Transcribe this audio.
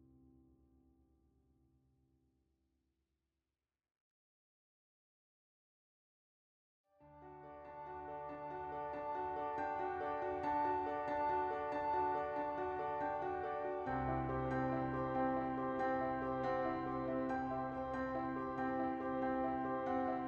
(no speech)